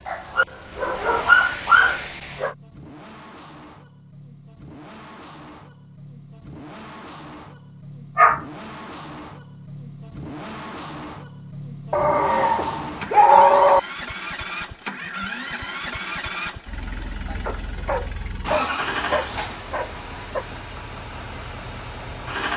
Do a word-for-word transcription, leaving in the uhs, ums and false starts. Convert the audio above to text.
(no speech)